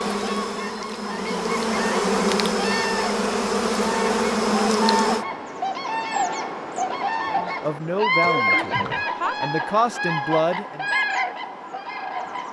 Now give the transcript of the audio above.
of no value to her, and the cost in blood and